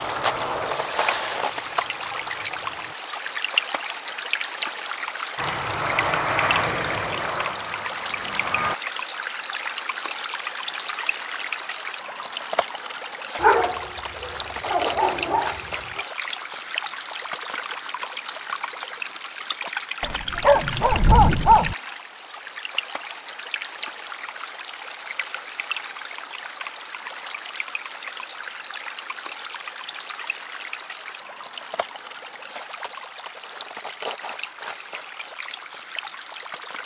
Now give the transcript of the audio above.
(no speech)